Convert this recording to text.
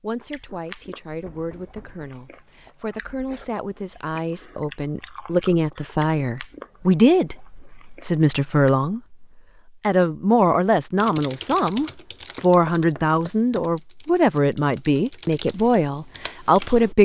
Once or twice he tried a word with the Colonel, for the Colonel sat with his eyes open, looking at the fire. "We did," said Mr. Furlong, "at a more or less nominal sum, 400,000 or whatever it might be. Make it boil. I'll put a big